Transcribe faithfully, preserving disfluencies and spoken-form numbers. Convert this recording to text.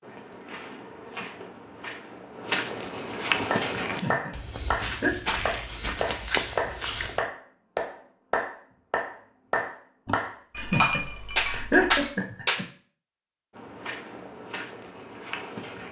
(no speech)